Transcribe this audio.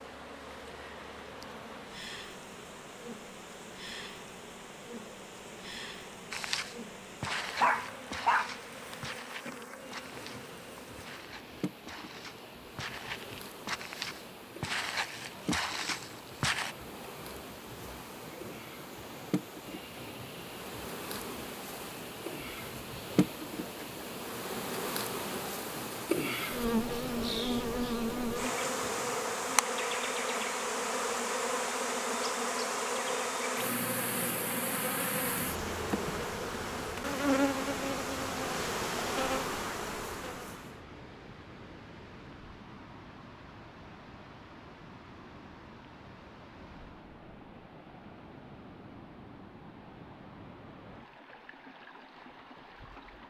(no speech)